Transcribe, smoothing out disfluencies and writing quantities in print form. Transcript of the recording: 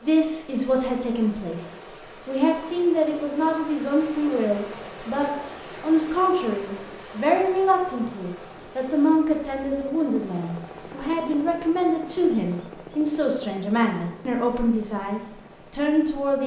This is what had taken place. We have seen that it was not of his own free will, but, on the contrary, very reluctantly, that the monk attended the wounded man, who had been recommended to him in so strange a manner. He opened his eyes, turned toward the